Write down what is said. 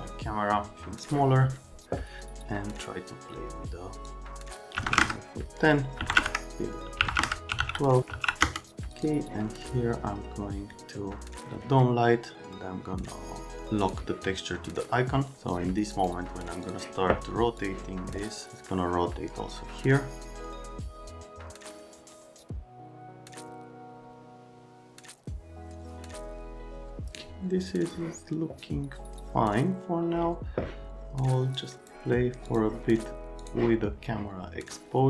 camera smaller and try to play with the 10, 12. Okay, and here I'm going to the dome light and I'm gonna lock the texture to the icon. So in this moment when I'm gonna start rotating this, it's gonna rotate also here. This is looking fine for now. I'll just play for a bit with the camera exposed.